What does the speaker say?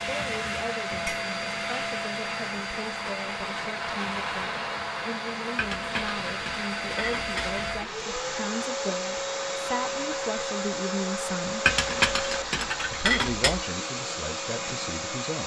Forward, the other direction, Francis ended up having placed there but a short time before, and remained nodded, and the old people, decked with crowns of gold, sat in the flush of the evening sun, apparently watching for the sledge that preceded his own.